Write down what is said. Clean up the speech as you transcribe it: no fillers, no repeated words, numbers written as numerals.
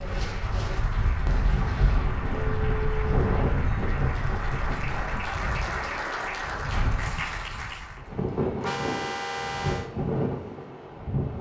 (no speech)